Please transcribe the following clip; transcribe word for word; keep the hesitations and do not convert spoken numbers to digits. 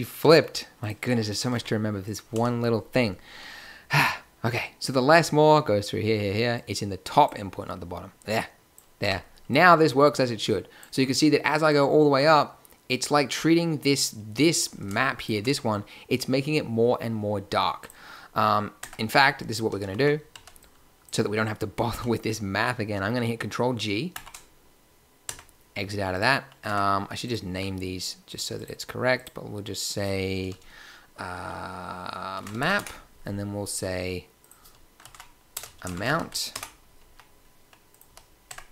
flipped. My goodness, there's so much to remember with this one little thing. Okay, so the less more goes through here, here, here. It's in the top input, not the bottom. There, there. Now this works as it should. So you can see that as I go all the way up, it's like treating this this map here, this one, it's making it more and more dark. Um, in fact, this is what we're going to do so that we don't have to bother with this math again. I'm going to hit Control G, exit out of that. Um, I should just name these just so that it's correct, but we'll just say uh, map, and then we'll say amount.